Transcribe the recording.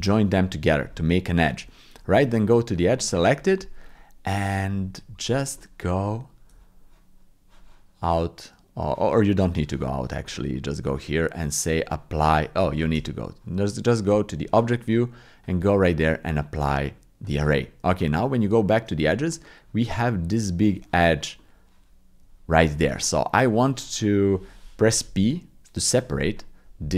join them together to make an edge, right? Then go to the edge, select it, and just go out, or you don't need to go out actually, you just go here and say apply. Oh, you need to go, just go to the object view and go right there and apply the array. Okay, now when you go back to the edges, we have this big edge right there. So I want to press P to separate